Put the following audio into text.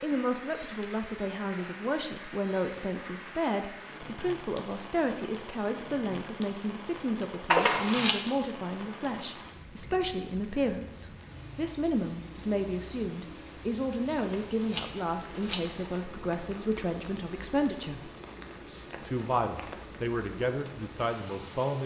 In the most reputable Latter-day houses of worship, where no expense is spared, the principle of austerity is carried to the length of making the fittings of the place a means of mortifying the flesh, especially in appearance. This minimum, it may be assumed, is ordinarily given up last in case of a progressive retrenchment of expenditure. Too vital, they were together to decide the most solemn